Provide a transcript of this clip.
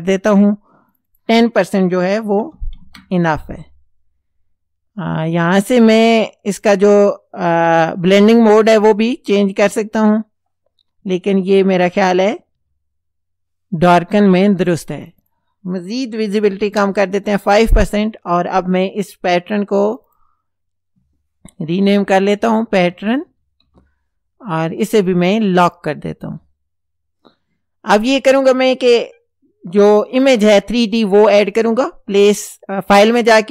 देता हूँ 10% जो है वो इनफ है। यहाँ से मैं इसका जो ब्लेंडिंग मोड है वो भी चेंज कर सकता हूँ, लेकिन ये मेरा ख्याल है डार्कन में दुरुस्त है। मज़ीद विजिबिलिटी कम कर देते हैं 5%, और अब मैं इस पैटर्न को रीनेम कर लेता हूँ पैटर्न, और इसे भी मैं लॉक कर देता हूँ। अब ये करूँगा मैं कि जो इमेज है 3D वो ऐड करूँगा, प्लेस फाइल में जाके